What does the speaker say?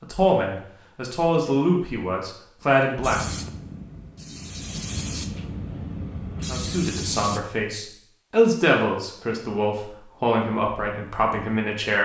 A tall man, as tall as the loop he was, clad in black. How suited his somber face. "Hell's devils!" cursed the wolf, hauling him upright and propping him in a chair.